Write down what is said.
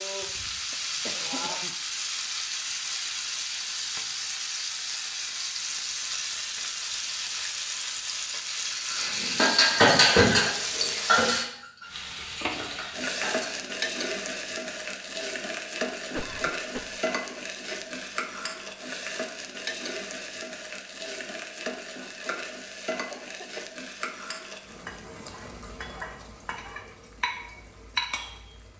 (no speech)